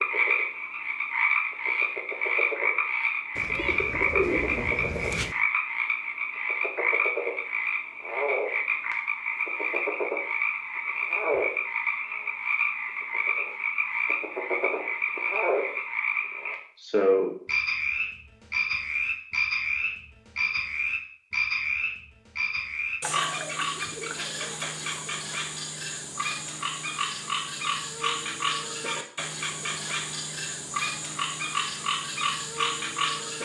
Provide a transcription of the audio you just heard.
So